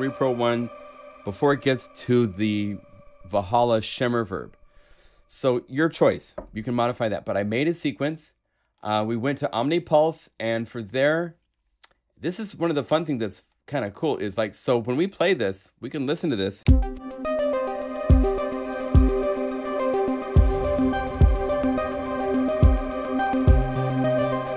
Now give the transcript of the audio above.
Repro one before it gets to the Valhalla Shimmer verb. So your choice, you can modify that, but I made a sequence. We went to Omnipulse, and for there, this is one of the fun things that's kind of cool is like, so when we play this, we can listen to this.